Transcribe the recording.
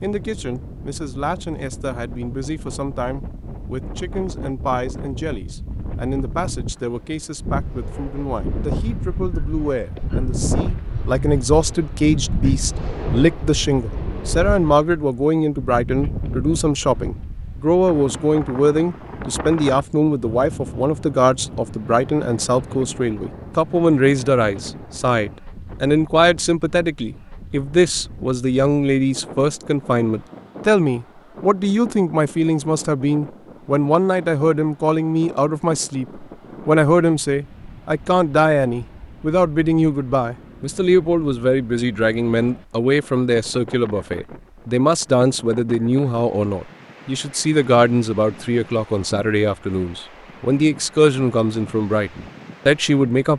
In the kitchen, Mrs. Latch and Esther had been busy for some time with chickens and pies and jellies, and in the passage there were cases packed with food and wine. The heat rippled the blue air, and the sea, like an exhausted caged beast, licked the shingle. Sarah and Margaret were going into Brighton to do some shopping. Grover was going to Worthing to spend the afternoon with the wife of one of the guards of the Brighton and South Coast Railway. Cupwoman raised her eyes, sighed, and inquired sympathetically if this was the young lady's first confinement. "Tell me, what do you think my feelings must have been when one night I heard him calling me out of my sleep, when I heard him say, 'I can't die, Annie,' without bidding you goodbye." Mr. Leopold was very busy dragging men away from their circular buffet. They must dance whether they knew how or not. You should see the gardens about 3 o'clock on Saturday afternoons, when the excursion comes in from Brighton. Said she would make up